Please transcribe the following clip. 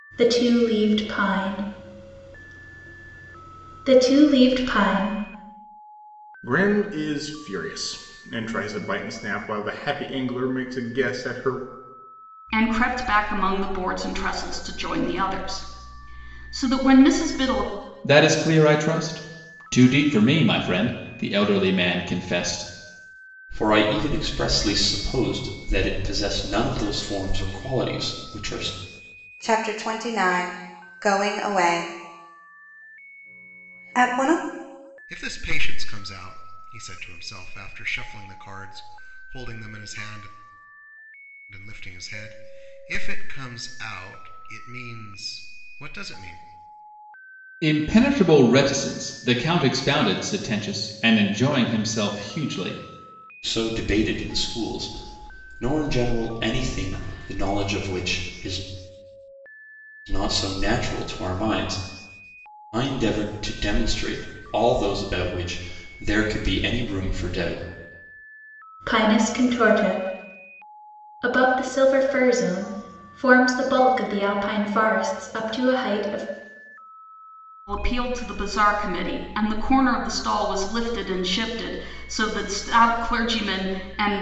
The Two-Leaved Pine. The Two-Leaved Pine. Grim is furious and tries to bite and snap while the happy angler makes a guess at her, and crept back among the boards and trestles to join the others, so that when Mrs. Biddle... That is clear, I trust? Too deep for me, my friend, the elderly man confessed. For I even expressly supposed that it possessed none of those forms or qualities which are... Chapter 29. Going Away. At one of... If this patience comes out, he said to himself after shuffling the cards, holding them in his hand and lifting his head, if it comes out, it means... What does it mean? Impenetrable reticence, the Count expounded, sententious, and enjoying himself hugely. So debated in the schools, nor in general anything the knowledge of which is not so natural to our minds. I endeavored to demonstrate all those about which there could be any room for doubt. Pinus contorta. Above the silver fir zone forms the bulk of the alpine forests up to a height of... Appealed to the Bazaar Committee, and the corner of the stall was lifted and shifted so that stout clergymen and